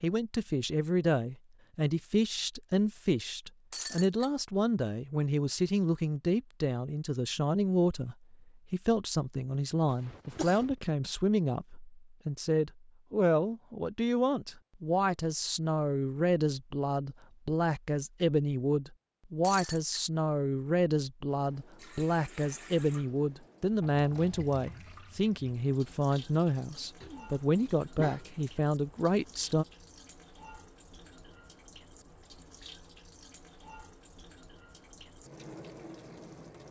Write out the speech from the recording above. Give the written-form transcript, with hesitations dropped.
He went to fish every day, and he fished, and at last one day, when he was sitting looking deep down into the shining water, he felt something on his line. The flounder came swimming up and said, "Well, what do you want?" "White as snow, red as blood, black as ebony wood. White as snow, red as blood, black as ebony wood." Then the man went away, thinking he would find no house. But when he got back, he found a great stone.